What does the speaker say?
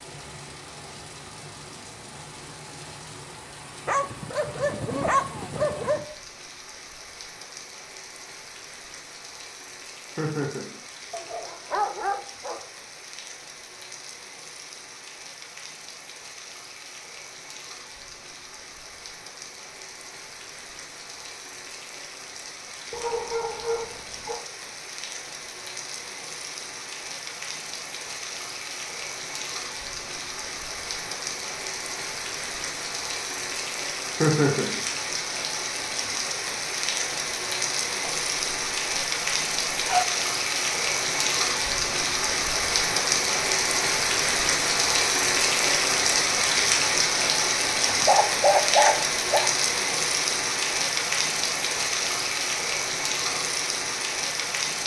(no speech)